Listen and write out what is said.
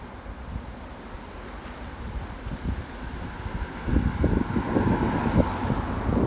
(no speech)